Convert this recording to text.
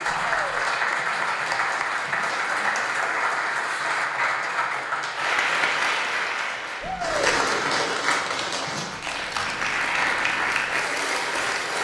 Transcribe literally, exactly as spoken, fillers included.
(no speech)